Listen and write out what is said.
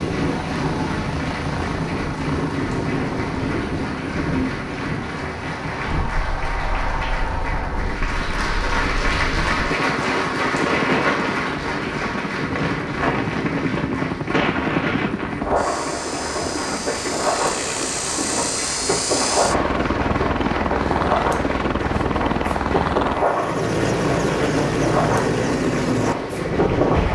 (no speech)